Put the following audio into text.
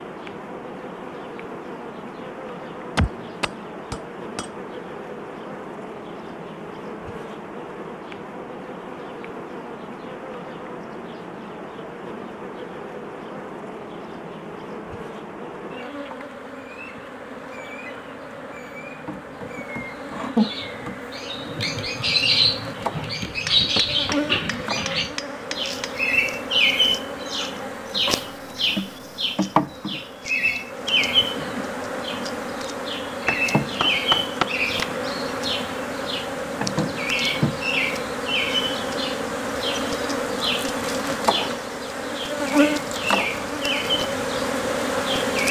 (no speech)